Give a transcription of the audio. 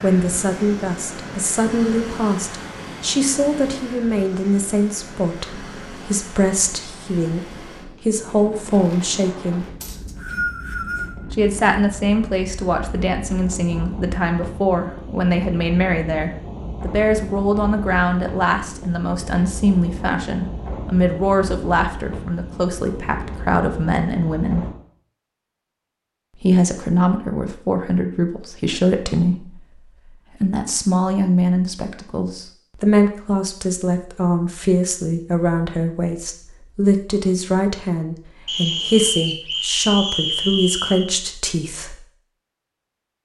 When the sudden gust was suddenly past, she saw that he remained in the same spot, his breast heaving, his whole form shaking. She had sat in the same place to watch the dancing and singing the time before, when they had made merry there. The bears rolled on the ground at last in the most unseemly fashion, amid roars of laughter from the closely packed crowd of men and women. "He has a chronometer worth 400 rubles. He showed it to me. And that small young man in spectacles." The man clasped his left arm fiercely around her waist, lifted his right hand, and hissing sharply through his clenched teeth,